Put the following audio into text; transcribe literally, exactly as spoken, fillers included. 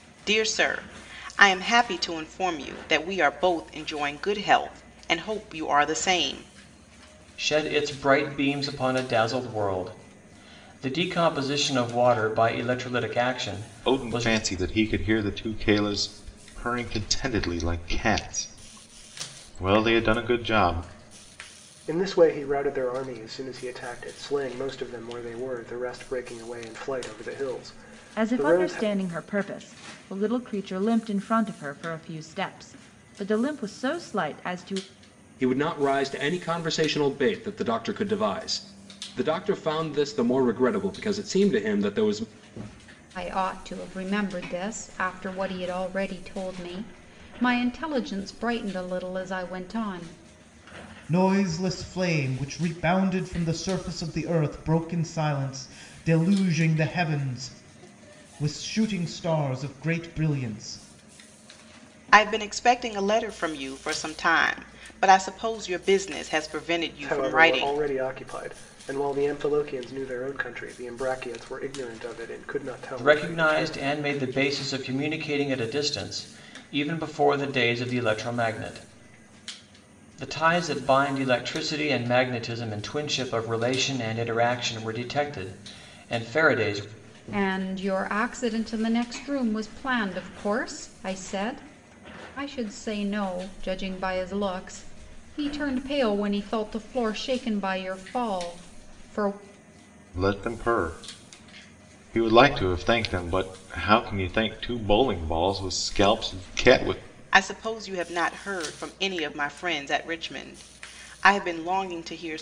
Dear Sir, I am happy to inform you that we are both enjoying good health, and hope you are the same. Shed its bright beams upon a dazzled world. The decomposition of water by electrolytic action. Odin was fancied that he could hear the two Kalas purring contentedly like cats. Well, they had done a good job. In this way he routed their army as soon as he attacked it, slaying most of them where they were, the rest breaking away in flight over the hills. As if understanding her purpose, the little creature limped in front of her for a few steps, but the limp was so slight as to... He would not rise to any conversational bait that the doctor could devise. The doctor found this the more regrettable because it seemed to him that there was... I ought to have remembered this, after what he had already told me. My intelligence brightened a little as I went on. Noiseless flame, which rebounded from the surface of the earth, broke in silence, deluging the heavens with shooting stars of great brilliance. I've been expecting a letter from you for some time, but I suppose your business has prevented you However, from writing. However, already occupied, and while the Amphilochians knew their own country, the Ambraciots were ignorant of it and could not tell. Recognized and made the basis of communicating at a distance, even before the days of the electromagnet. The ties that bind electricity and magnetism in twinship of relation and interaction were detected, and Faraday's... And your accident in the next room was planned, of course, I said. I should say no, judging by his looks. He turned pale when he felt the floor shaken by your fall. For... Let them purr. He would like to have thanked them, but how can you thank two bowling balls with scalps and cat with... I suppose you have not heard from any of my friends at Richmond. I have been longing to hear